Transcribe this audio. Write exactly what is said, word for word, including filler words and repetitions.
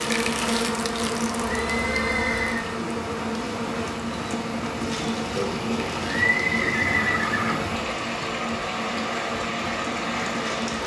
(no speech)